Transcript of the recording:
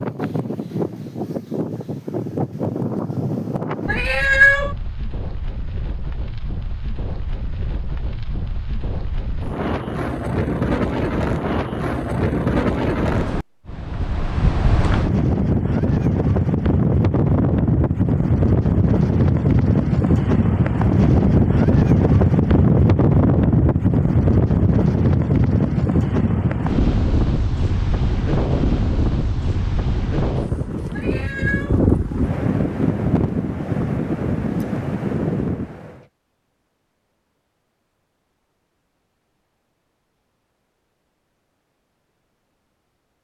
(no speech)